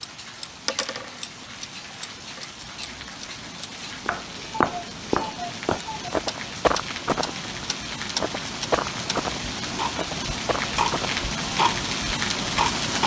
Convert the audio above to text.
(no speech)